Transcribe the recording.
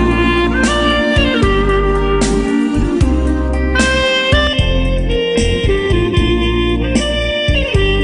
(no speech)